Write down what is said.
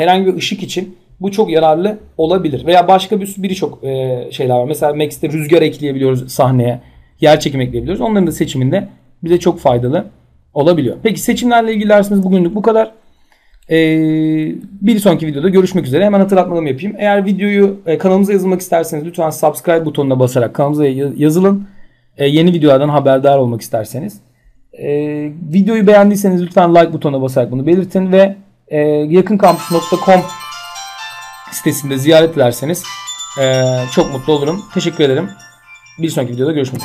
herhangi bir ışık için bu çok yararlı olabilir. Veya başka birçok şeyler var. Mesela Max'te rüzgar ekleyebiliyoruz sahneye. Yer çekimi ekleyebiliyoruz. Onların da seçiminde bize çok faydalı olabiliyor. Peki seçimlerle ilgili dersimiz bugünlük bu kadar. Bir sonraki videoda görüşmek üzere. Hemen hatırlatmalarımı yapayım. Eğer videoyu kanalımıza yazılmak isterseniz lütfen subscribe butonuna basarak kanalımıza yazılın. Yeni videolardan haberdar olmak isterseniz. Videoyu beğendiyseniz lütfen like butonuna basarak bunu belirtin ve yakınkampüs.com sitesinde ziyaret ederseniz çok mutlu olurum. Teşekkür ederim. Bir sonraki videoda görüşmek üzere.